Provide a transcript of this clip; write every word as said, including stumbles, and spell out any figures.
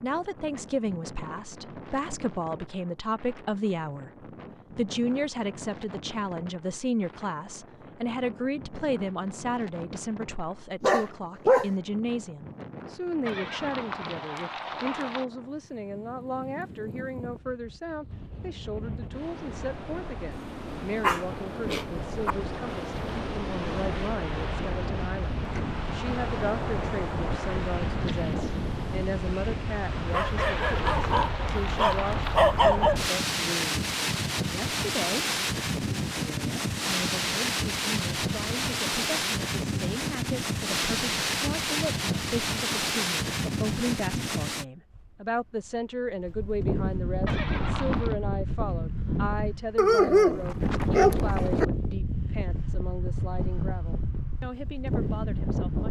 Now that Thanksgiving was past, basketball became the topic of the hour. The juniors had accepted the challenge of the senior class and had agreed to play them on Saturday, December twelfth at two o'clock in the gymnasium. Soon they were chatting together with intervals of listening, and not long after, hearing no further sound, they shouldered the tools and set forth again, Mary walking first with Silver's compass to keep them on the right line with Skeleton Island. She had the doctor trait which some dogs possess, and as a mother cat washes her kittens, so she washed and cleaned the best wounds. Yesterday, Teaching was trying to get possession of the same package for the purpose of squashing it in the faces of the students at the opening basketball game. About the center and a good way behind the rest, Silver and I followed. I tethered by the rope, he plows with deep pants among the sliding gravel. No, Hippie never bothered himself much